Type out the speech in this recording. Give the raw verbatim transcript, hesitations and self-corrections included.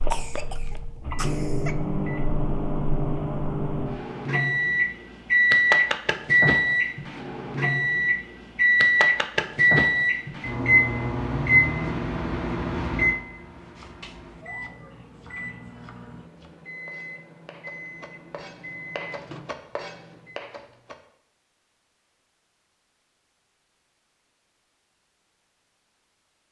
(no speech)